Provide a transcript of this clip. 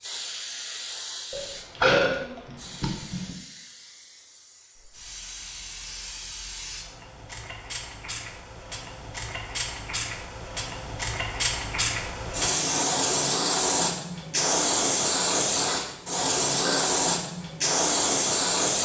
(no speech)